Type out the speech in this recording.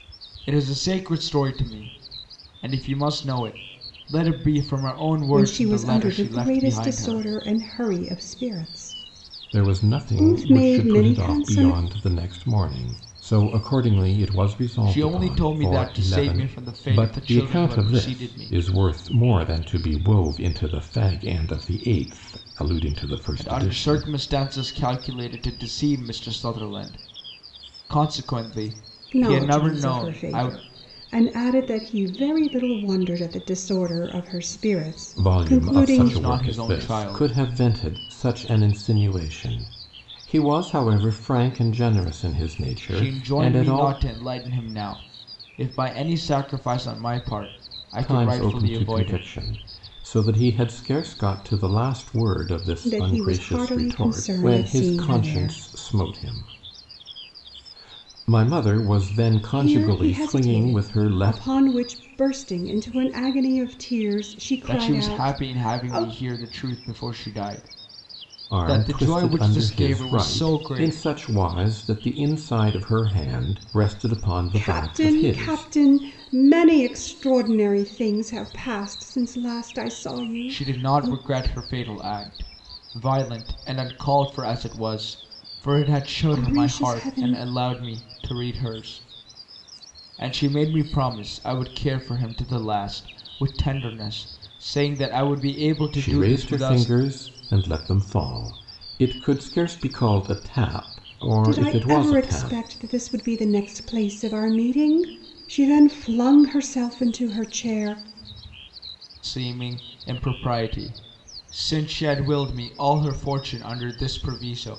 It is a sacred story to me, and if you must know it, let it be from her own words. When she was under the greatest disorder and hurry of spirits, there was nothing which should put it off beyond the next morning. So accordingly it was resolved. She only told me that to save me from the fate of the children who had preceded me. Is worth more than to be wove into the fag end of the 8th, alluding to the first edition. Under circumstances calculated to deceive Mr. Sutherland. Consequently, he had never known. And added that he very little wondered at the disorder of her spirits, concluding of such a work as this could have vented such an insinuation. He was, however, frank and generous in his nature, she enjoined me not to enlighten him now, if by any sacrifice on my part I could rightfully avoid it. So that he had scarce got to the last word of this ungracious retort when his conscience smote him. My mother was then conjugally clinging with her left, upon which, bursting into an agony of tears, she cried out that she was happy in having me hear the truth before she died. That the joy which this gave her was so great, in such wise that the inside of her hand rested upon the back of his. Captain, many extraordinary things have passed since last I saw you. She did not regret her fatal act, violent and uncalled for as it was, for it had showed her my heart and allowed me to read hers. And she made me promise I would care for him to the last, with tenderness, saying that I would be able to do this without... She raised her fingers and let them fall. It could scarce be called a tap, or if it was a tap... Did I ever expect that this would be the next place of our meeting? She then flung herself into her chair, seeming impropriety, since she had willed me all her fortune under this proviso,